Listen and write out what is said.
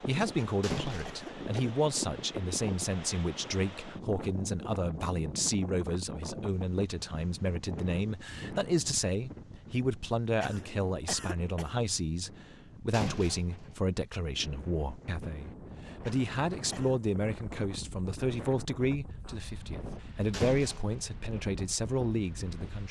He has been called a pirate, and he was such in the same sense in which Drake, Hawkins and other valiant sea rovers of his own and later times merited the name. That is to say, he would plunder and kill a Spaniard on the high seas without waiting for a declaration of war. Cathay. But he had explored the American coast from the 34th degree to the 50th, and at various points had penetrated several leagues into the country.